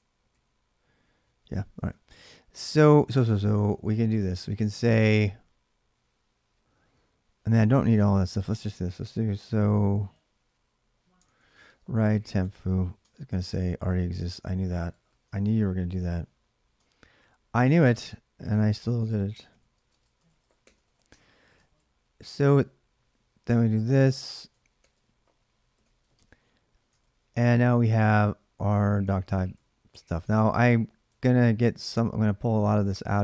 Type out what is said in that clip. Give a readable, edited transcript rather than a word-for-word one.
Yeah. All right. So we can do this. We can say, and then I don't need all that stuff. Let's just do this. Let's do so. Right temp foo is going to say already exists. I knew that. I knew you were going to do that. I knew it, and I still did it. So then we do this. And now we have our doc type stuff. Now I'm going to pull a lot of this out